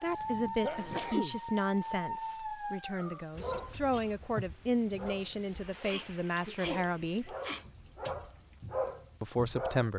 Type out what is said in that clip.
"That is a bit of specious nonsense," returned the ghost, throwing a quart of indignation into the face of the master of Harrowby. Before September